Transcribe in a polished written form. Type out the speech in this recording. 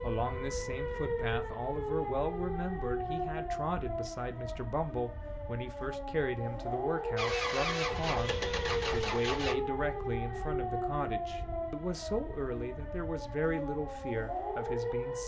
Along this same footpath Oliver well remembered he had trotted beside Mr. Bumble when he first carried him to the workhouse from the farm. His way lay directly in front of the cottage. It was so early that there was very little fear of his being